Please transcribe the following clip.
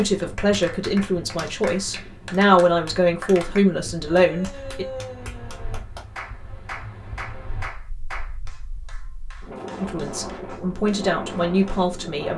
motive of pleasure could influence my choice. Now, when I was going forth homeless and alone, it influence and pointed out my new path to me.